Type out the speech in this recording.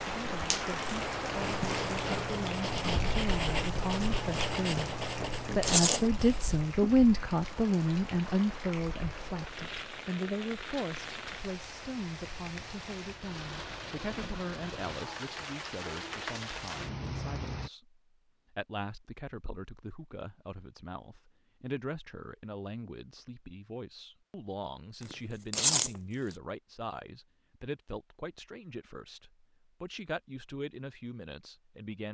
The heat kept the lamp on the line upon the fresh linen. But as they did so, the wind caught the linen and unfurled and flapped it, and they were forced to place stones upon it to hold it down. The caterpillar and Alice listened to each other for some time in silence. At last the caterpillar took the hookah out of its mouth, and addressed her in a languid, sleepy voice. So long since she had been anything near the right size that it felt quite strange at first, but she got used to it in a few minutes, and began